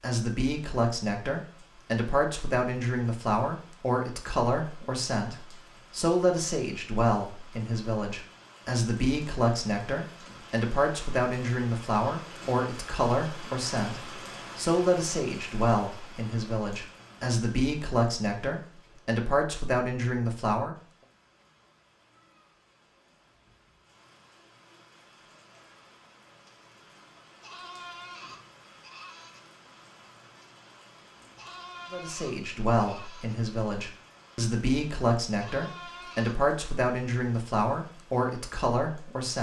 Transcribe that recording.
As the bee collects nectar and departs without injuring the flower, or its color or scent, so let a sage dwell in his village. As the bee collects nectar and departs without injuring the flower, or its color or scent, so let a sage dwell in his village. As the bee collects nectar and departs without injuring the flower, let a sage dwell in his village. As the bee collects nectar and departs without injuring the flower, or its color or scent,